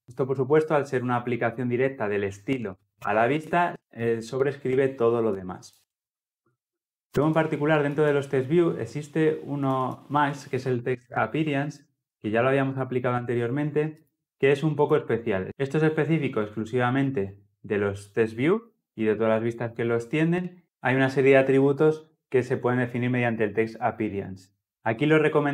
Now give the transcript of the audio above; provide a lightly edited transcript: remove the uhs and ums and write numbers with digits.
Esto, por supuesto, al ser una aplicación directa del estilo a la vista, sobrescribe todo lo demás. Luego, en particular, dentro de los Text View existe uno más, que es el Text Appearance, que ya lo habíamos aplicado anteriormente, que es un poco especial. Esto es específico exclusivamente de los Text View y de todas las vistas que los tienden. Hay una serie de atributos que se pueden definir mediante el Text Appearance. Aquí lo recomendable